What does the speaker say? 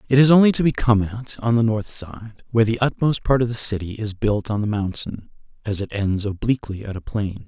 It is only to be come at on the north side, where the utmost part of the city is built on the mountain, as it ends obliquely at a plain.